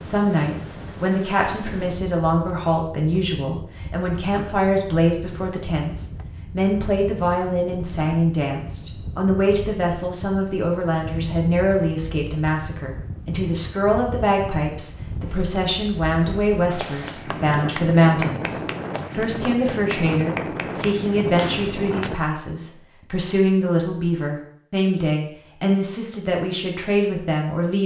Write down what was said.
Some nights, when the captain permitted a longer halt than usual, and when campfires blazed before the tents, men played the violin and sang and danced. On the way to the vessel some of the Overlanders had narrowly escaped a massacre, and to the skirl of the bagpipes the procession wound away westward, bound for the mountains. First came the fur trader, seeking adventure through these passes, pursuing the Little Beaver, same day, and insisted that we should trade with them or leave